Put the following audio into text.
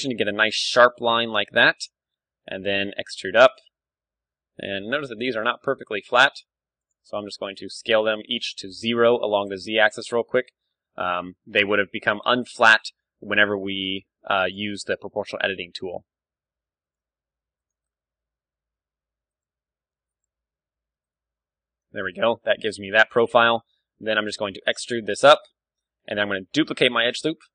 to get a nice sharp line like that, and then extrude up. And notice that these are not perfectly flat, so I'm just going to scale them each to 0 along the z-axis real quick. They would have become unflat whenever we use the proportional editing tool. There we go. That gives me that profile. Then I'm just going to extrude this up, and I'm going to duplicate my edge loop,